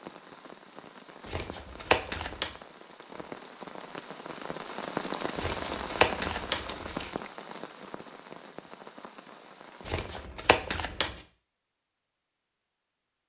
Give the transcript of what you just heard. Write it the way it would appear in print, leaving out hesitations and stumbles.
(no speech)